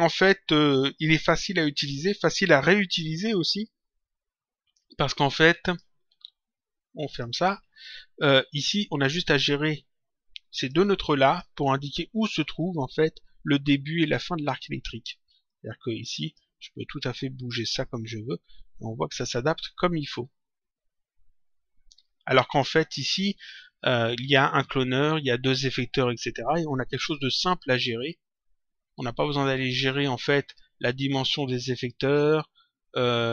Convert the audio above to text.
En fait, il est facile à utiliser, facile à réutiliser aussi, parce qu'en fait, on ferme ça. Ici, on a juste à gérer ces deux nœutres-là pour indiquer où se trouve en fait le début et la fin de l'arc électrique. C'est-à-dire que ici, je peux tout à fait bouger ça comme je veux. Et on voit que ça s'adapte comme il faut. Alors qu'en fait, ici, il y a un cloneur, il y a deux effecteurs, etc. Et on a quelque chose de simple à gérer. On n'a pas besoin d'aller gérer en fait la dimension des effecteurs,